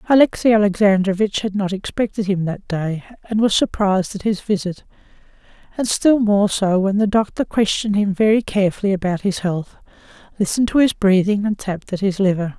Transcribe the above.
Alexey Alexandrovich had not expected him that day, and was surprised at his visit, and still more so when the doctor questioned him very carefully about his health, listened to his breathing and tapped at his liver.